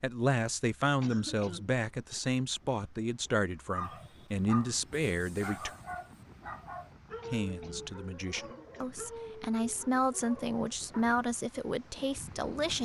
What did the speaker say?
At last they found themselves back at the same spot they had started from, and in despair they returned hands to the magician. And I smelled something which smelled as if it would taste delicious.